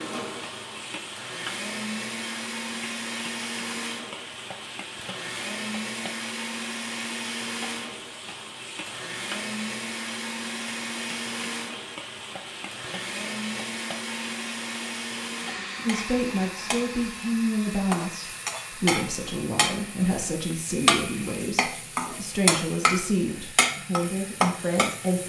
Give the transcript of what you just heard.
His fate might still be hanging in the balance. Moving such a water, it has such insinuating waves. The stranger was deceived, hoarded, and